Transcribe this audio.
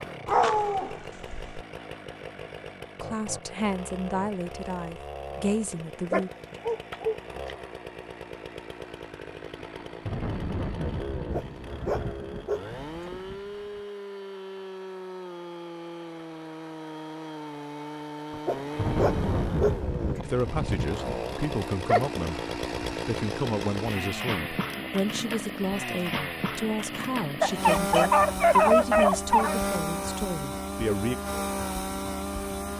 Clasped hands and dilated eyes, gazing at the roof. If there are passages, people can come up them. They can come up when one is asleep. When she was at last able to ask how she came there, the waiting nurse told the following story.